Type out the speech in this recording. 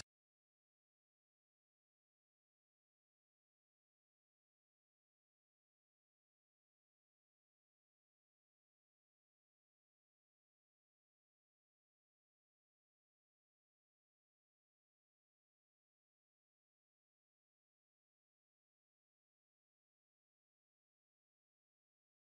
(no speech)